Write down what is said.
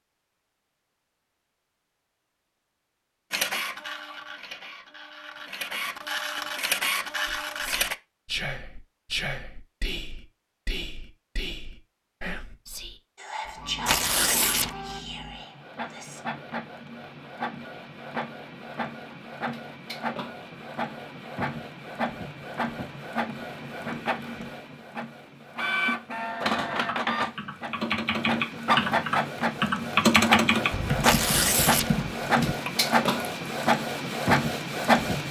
JJDDMC. You have just been hearing this.